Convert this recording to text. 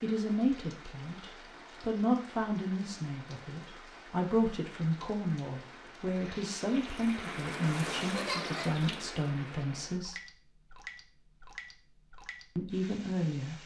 It is a native plant, but not found in this neighbourhood. I brought it from Cornwall, where it is so plentiful in the chinks of the granite stone fences. Even earlier,